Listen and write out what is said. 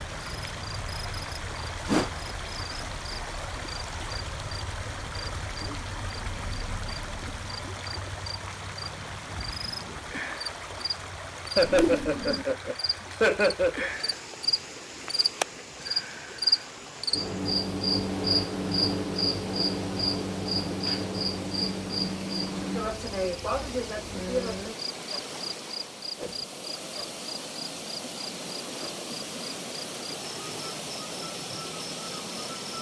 (no speech)